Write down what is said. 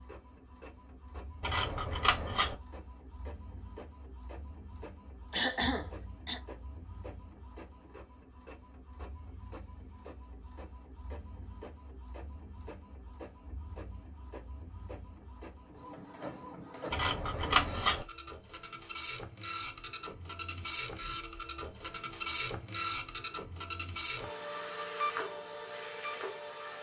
(no speech)